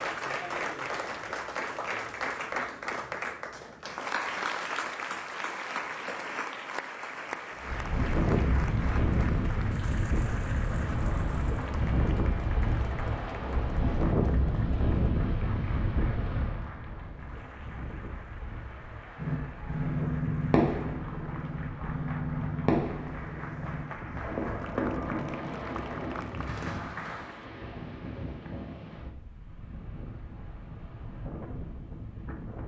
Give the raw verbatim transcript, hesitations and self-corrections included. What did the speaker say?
(no speech)